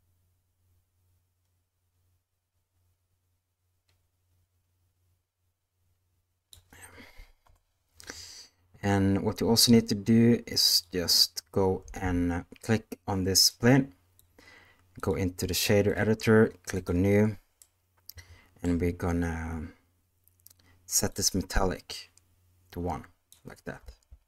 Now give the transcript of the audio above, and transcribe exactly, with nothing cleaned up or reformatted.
And what you also need to do is just go and click on this plane, go into the shader editor, click on new, and we're gonna set this metallic to one like that.